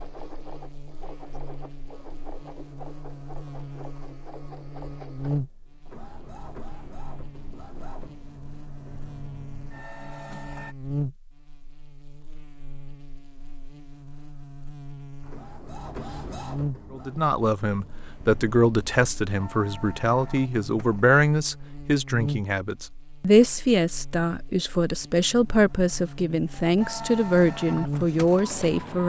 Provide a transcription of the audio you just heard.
The girl did not love him, that the girl detested him for his brutality, his overbearingness, his drinking habits. This fiesta is for the special purpose of giving thanks to the Virgin for your safe arrival.